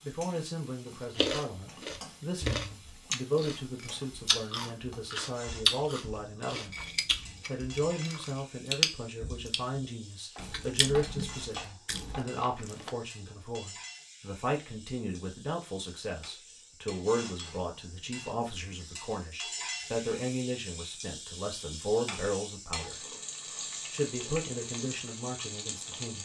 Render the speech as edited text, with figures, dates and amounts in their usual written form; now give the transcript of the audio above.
Before assembling the present Parliament, this man, devoted to the pursuits of learning and to the society of all the delighting element, had enjoyed himself in every pleasure which a fine genius, a generous disposition, and an opulent fortune can afford. The fight continued with doubtful success, till word was brought to the chief officers of the Cornish that their ammunition was spent to less than 4 barrels of powder. Should be put in a condition of marching against the king.